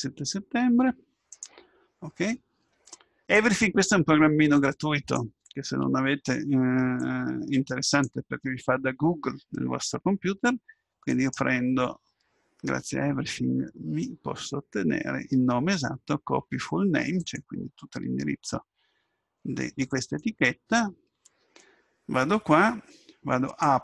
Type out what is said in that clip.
7 settembre. Ok. Everything, questo è un programmino gratuito che se non avete interessante perché vi fa da Google nel vostro computer. Quindi io prendo, grazie a Everything, mi posso ottenere il nome esatto, copy full name, cioè quindi tutto l'indirizzo di questa etichetta. Vado qua, vado